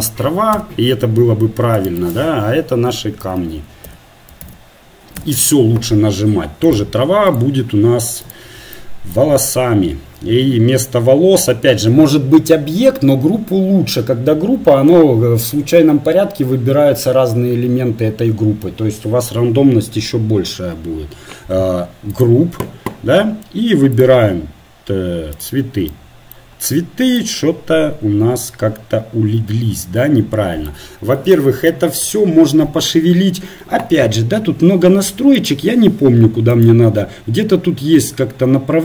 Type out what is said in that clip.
острова, и это было бы правильно, да, а это наши камни. И все лучше нажимать. Тоже трава будет у нас волосами. И вместо волос, опять же, может быть объект, но группу лучше. Когда группа, оно в случайном порядке выбираются разные элементы этой группы. То есть у вас рандомность еще большая будет. Групп, да, и выбираем цветы. Цветы что-то у нас как-то улеглись, да, неправильно. Во-первых, это все можно пошевелить. Опять же, да, тут много настроечек, я не помню, куда мне надо. Где-то тут есть как-то направление.